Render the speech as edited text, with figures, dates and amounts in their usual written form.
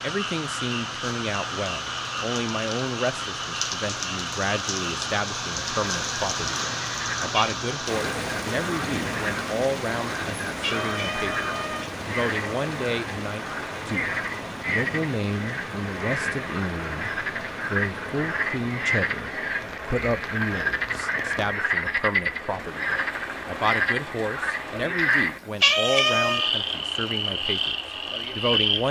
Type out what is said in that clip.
Everything seemed turning out well, only my own restlessness prevented me gradually establishing a permanent property there. I bought a good horse, and every week went all round the country serving my paper, devoting one day and night to local name in the west of England for a full cream cheddar, put up in loads, establishing a permanent property there. I bought a good horse, and every week went all round the country serving my papers, devoting one